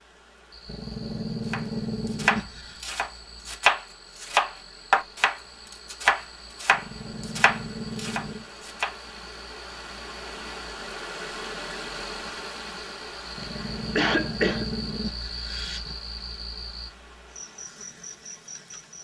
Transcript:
(no speech)